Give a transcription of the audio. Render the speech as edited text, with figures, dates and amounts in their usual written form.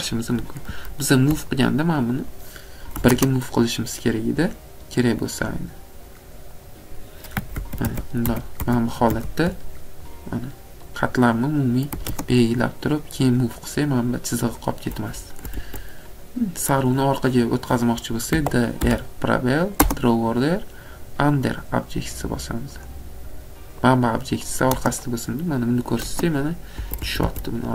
qilishimiz mumkin. Biz move qilganda mana buni birga move qilishimiz kerak edi. Kerak bo'lsa ayni. Mana bu holatda mana qatlamni umumiy belgilab turib, keyin move qilsak, mana bu chizig'i qolib ketmas. Saruni orqaga o'tkazmoqchi bo'lsak, DR probel, draw order, under objects bosamiz. Mana bu objects orqasida bo'lsin, mana buni ko'rsatsam, mana tushyapti buni